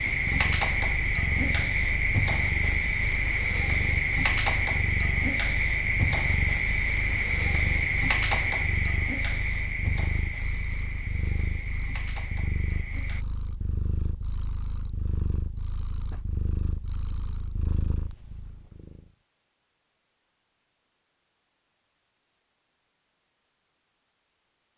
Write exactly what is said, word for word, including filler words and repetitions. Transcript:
(no speech)